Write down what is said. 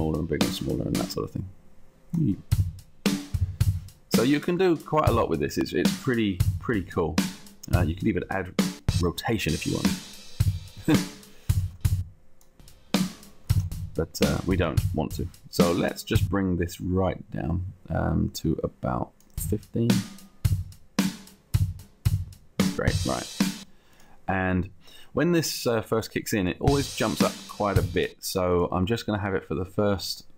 smaller and bigger and smaller and that sort of thing. So you can do quite a lot with this. It's pretty cool. You can even add rotation if you want. But we don't want to. So let's just bring this right down to about 15. Great, right. And when this first kicks in, it always jumps up quite a bit. So I'm just going to have it for the first